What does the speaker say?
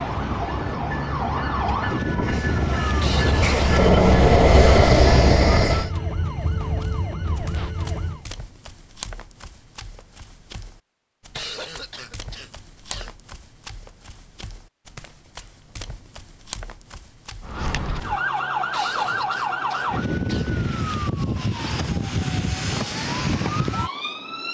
(no speech)